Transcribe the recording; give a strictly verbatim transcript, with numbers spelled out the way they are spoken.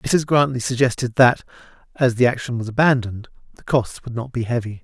Missus Grantley suggested that, as the action was abandoned, the costs would not be heavy.